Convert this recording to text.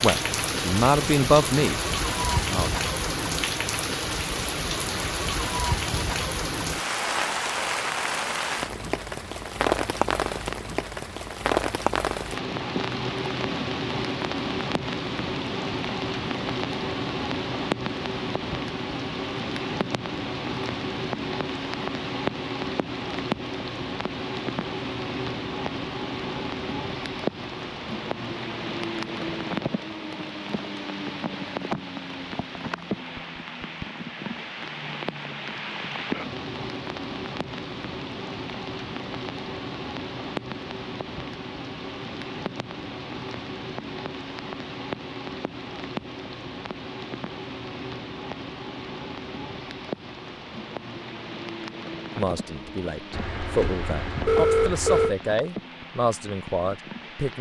Well, he might have been above me. Oh. Marsden to be late. For all that. Not philosophic, eh? Marsden inquired,